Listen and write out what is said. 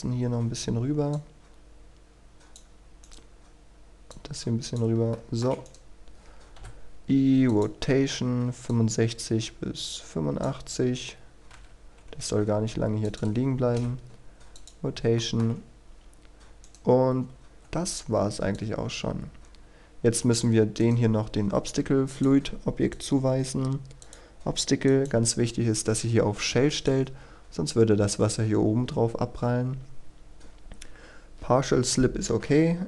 Hier noch ein bisschen rüber. Das hier ein bisschen rüber. So. E-Rotation 65 bis 85. Das soll gar nicht lange hier drin liegen bleiben. Rotation. Und das war es eigentlich auch schon. Jetzt müssen wir den hier noch den Obstacle Fluid Objekt zuweisen. Obstacle, ganz wichtig ist, dass ihr hier auf Shell stellt, sonst würde das Wasser hier oben drauf abprallen. Partial Slip ist okay,